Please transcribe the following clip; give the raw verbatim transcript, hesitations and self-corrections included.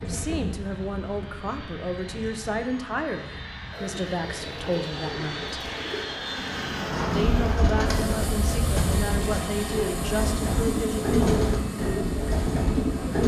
You seem to have won old Cropper over to your side entirely, Mister Baxter told her that night. They don't go back and love in secret no matter what they do, just to prove his opinion.